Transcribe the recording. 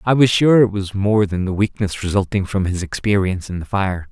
I was sure it was more than the weakness resulting from his experience in the fire.